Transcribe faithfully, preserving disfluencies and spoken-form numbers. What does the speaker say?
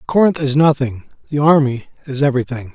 Corinth is nothing. The army is everything.